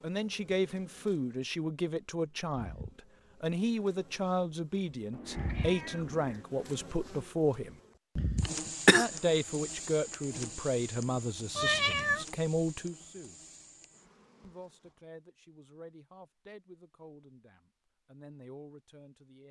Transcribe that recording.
And then she gave him food as she would give it to a child, and he, with a child's obedience, ate and drank what was put before him. That day for which Gertrude had prayed her mother's assistance came all too soon. Voss declared that she was already half dead with the cold and damp, and then they all returned to the inn.